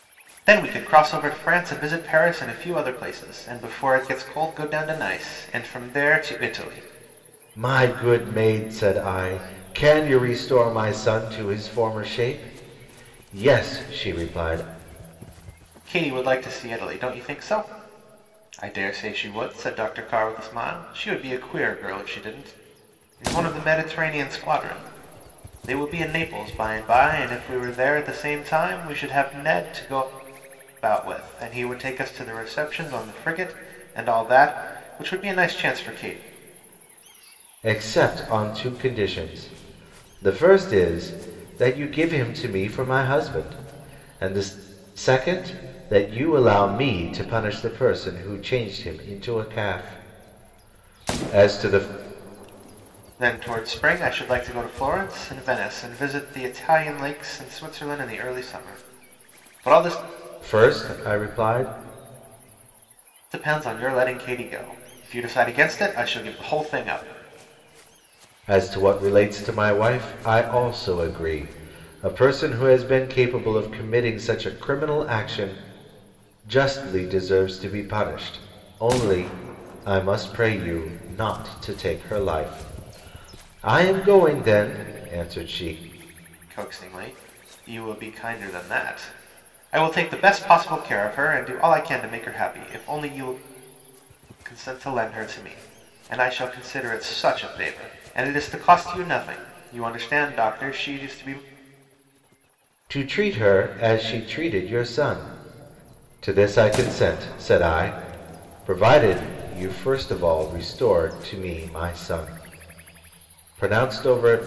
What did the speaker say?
Then we could cross over to France and visit Paris and a few other places, and before it gets cold go down to Nice, and from there to Italy." "My good maid," said I, "can you restore my son to his former shape?" "Yes," she replied. "Katie would like to see Italy, don't you think so?" "I dare say she would," said Dr. Carr with a smile. "She would be a queer girl if she didn't. It's one of the Mediterranean squadron. They will be in Naples by and by, and if we were there at the same time, we should have Ned to go about with, and he would take us to the receptions on the frigate and all that, which would be a nice chance for Katie." "Except on 2 conditions. The first is that you give him to me for my husband, and the second, that you allow me to punish the person who changed him into a calf. As to the..." "Then towards spring I should like to go to Florence and Venice and visit the Italian lakes and Switzerland in the early summer. But all this..." "First," I replied, "depends on your letting Katie go. If you decide against it, I shall give the whole thing up." "As to what relates to my wife, I also agree. A person who has been capable of committing such a criminal action justly deserves to be punished. Only, I must pray you not to take her life." "I am going, then," answered she, coaxingly. "You will be kinder than that. I will take the best possible care of her, and do all I can to make her happy, if only you will consent to lend her to me, and I shall consider it such a favor, and it is to cost you nothing. You understand, Doctor, she is to be..." "To treat her as she treated your son." "To this I consent," said I, "provided you first of all restore to me my son." Pronounced over